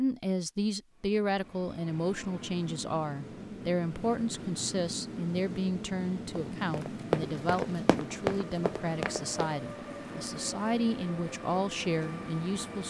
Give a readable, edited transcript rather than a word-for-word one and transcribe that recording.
As these theoretical and emotional changes are, their importance consists in their being turned to account in the development of a truly democratic society, a society in which all share in useful